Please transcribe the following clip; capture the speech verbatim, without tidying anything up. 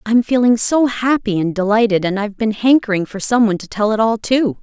I'm feeling so happy and delighted, and I've been hankering for someone to tell it all to.